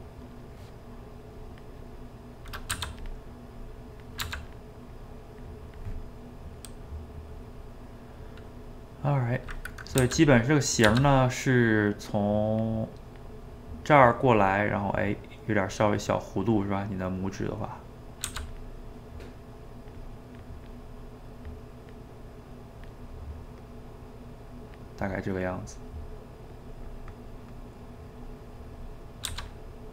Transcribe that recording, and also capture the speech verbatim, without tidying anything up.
Alright， 所以基本这个形呢是从这儿过来，然后哎有点稍微小弧度是吧？你的拇指的话。 大概这个样子。